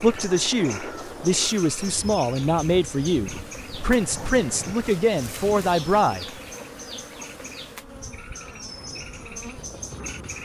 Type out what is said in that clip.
Look to the shoe. This shoe is too small and not made for you. Prince, prince, look again for thy bride.